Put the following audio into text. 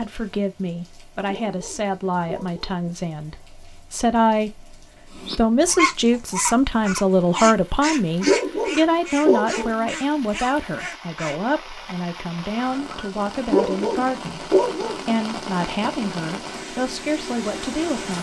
God forgive me, but I had a sad lie at my tongue's end. Said I, though Mrs. Jewkes is sometimes a little hard upon me, yet I know not where I am without her. I go up, and I come down to walk about in the garden, and not having her, know scarcely what to do with